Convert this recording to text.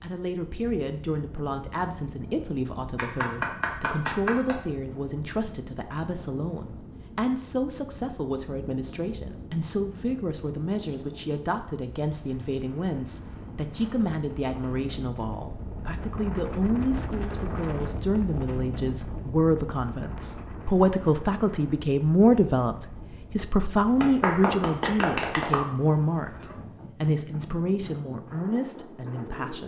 At a later period, during the prolonged absence in Italy of Otto III, the control of affairs was entrusted to the abbess alone, and so successful was her administration, and so vigorous were the measures which she adopted against the invading Wends, that she commanded the admiration of all. Practically the only schools for girls during the Middle Ages were the convents. Poetical faculty became more developed, his profoundly original genius became more marked, and his inspiration more earnest and impassioned.